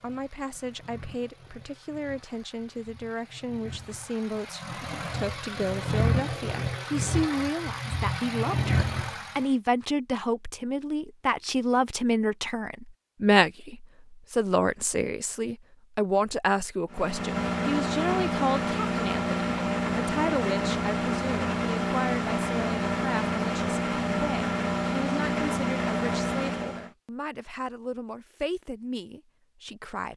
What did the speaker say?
On my passage, I paid particular attention to the direction in which the steamboats took to go to Philadelphia. He soon realized that he loved her, and he ventured to hope timidly that she loved him in return. "Maggie," said Lawrence seriously, "I want to ask you a question." He was generally called Captain Anthony, a title which, I presume, he acquired by sailing a craft on the Chesapeake Bay. He was not considered a rich slaveholder. "You might have had a little more faith in me," she cried,